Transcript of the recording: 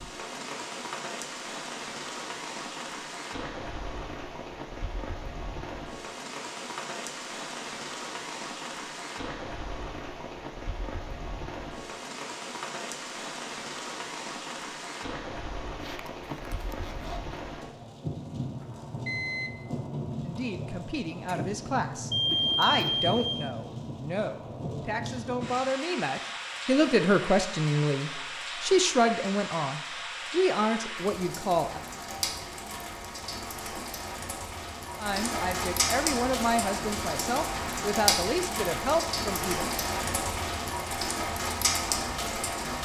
Competing out of his class. I don't know. No, taxes don't bother me much. He looked at her questioningly. She shrugged and went on. We aren't what you'd call I've picked every one of my husbands myself without the least bit of help from either.